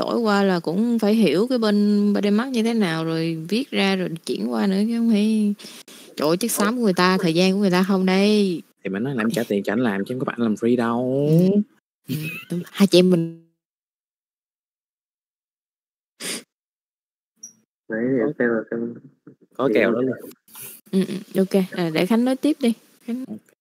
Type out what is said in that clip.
đổi qua là cũng phải hiểu cái bên Denmark như thế nào rồi viết ra rồi chuyển qua nữa chứ không phải trời chất xám của người ta, thời gian của người ta không đây. Thì mình nói là em trả tiền cho anh làm chứ không có bạn làm free đâu. Hai chị em mình đấy, có kèo đó luôn. Ok, để Khánh nói tiếp đi. Khánh...